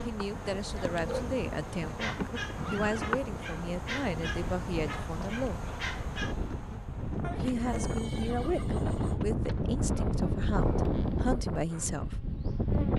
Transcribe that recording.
He knew that I should arrive today at 10 o'clock. He was waiting for me at 9 at the Barrière de Fontainebleau. He has been here a week, with the instinct of a hound, hunting by himself.